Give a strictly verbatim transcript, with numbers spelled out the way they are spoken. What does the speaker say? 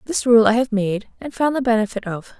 This rule I have made and found the benefit of.